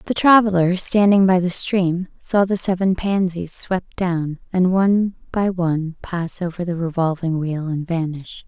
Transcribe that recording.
The traveler, standing by the stream, saw the 7 pansies swept down and one by one pass over the revolving wheel and vanish.